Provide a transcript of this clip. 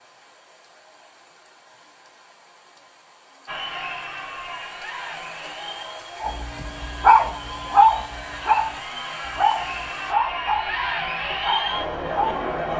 (no speech)